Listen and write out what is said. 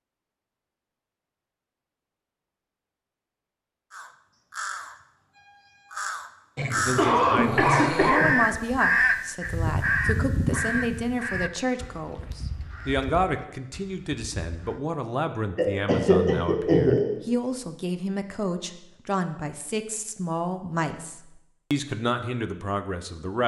"Here must be us," said the lad, "to cook the Sunday dinner for the churchgoers." The Angara continued to descend, but what a labyrinth the Amazon now appeared. He also gave him a coach drawn by 6 small mice. These could not hinder the progress of the raft.